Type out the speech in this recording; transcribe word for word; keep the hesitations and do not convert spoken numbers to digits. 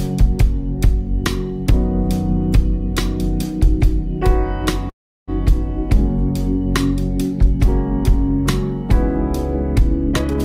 (no speech)